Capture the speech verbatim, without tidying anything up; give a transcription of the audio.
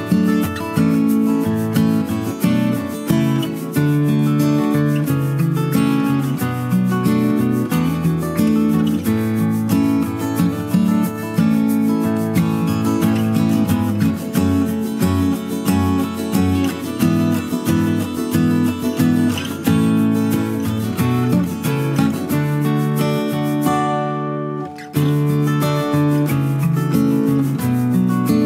(no speech)